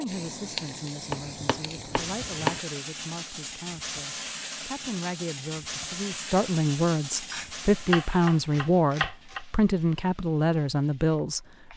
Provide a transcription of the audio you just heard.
His assistance in this emergency, with polite alacrity which marked his character, Captain Wragge observed the 3 startling words, 50 pounds reward, printed in capital letters on the bills,